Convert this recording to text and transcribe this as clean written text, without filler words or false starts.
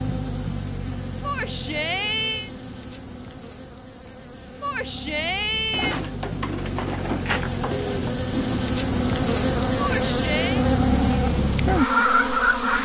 For shame! For shame! For shame!